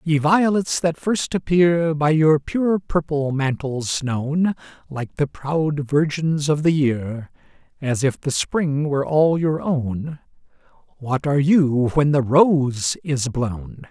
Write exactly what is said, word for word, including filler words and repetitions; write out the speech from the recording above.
Ye violets that first appear by your pure purple mantles known, like the proud virgins of the year, as if the spring were all your own, what are you when the rose is blown?